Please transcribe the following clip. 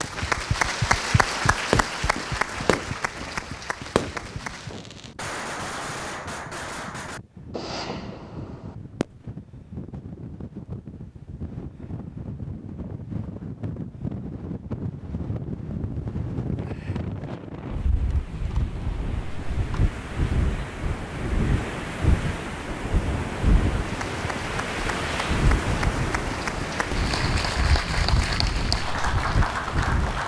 (no speech)